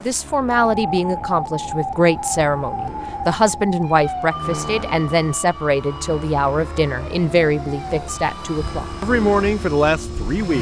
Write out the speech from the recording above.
This formality being accomplished with great ceremony, the husband and wife breakfasted and then separated till the hour of dinner, invariably fixed at 2 o'clock. Every morning for the last 3 weeks.